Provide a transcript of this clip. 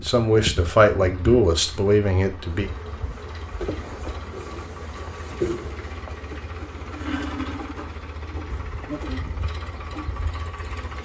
Some wish to fight like duelists, believing it to be.